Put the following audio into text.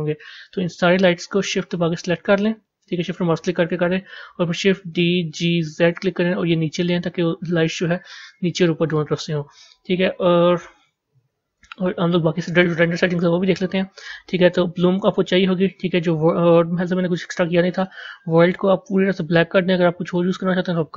होंगे। तो इन सारी लाइट्स को शिफ्ट दबा के सिलेक्ट कर लें, ठीक है, शिफ्ट माउस क्लिक करके करें और फिर शिफ्ट DGZ क्लिक करें और ये नीचे लें ताकि लाइट जो है नीचे और ऊपर दोनों तरफ से हो, ठीक है। और हम लोग बाकी से रेंडर सेटिंग्स वो भी देख लेते हैं, ठीक है। तो ब्लूम को आपको चाहिए होगी, ठीक है, जो और मैंने कुछ एक्स्ट्रा किया नहीं था। वर्ल्ड को आप पूरी तरह से ब्लैक कर दें, अगर आप कुछ और यूज़ करना चाहते हैं तो